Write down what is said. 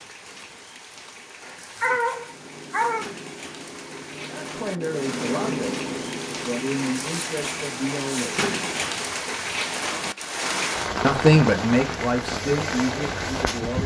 Primarily for Rocket, but in the interest of the owner. Nothing but make life still easier.